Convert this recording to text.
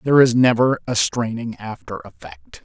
there is never a straining after effect.